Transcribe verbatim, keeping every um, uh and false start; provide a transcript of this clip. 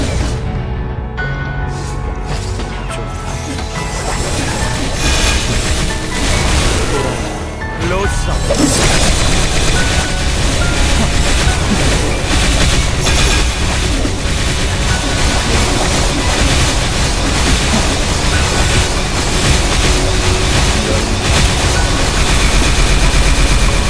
(no speech)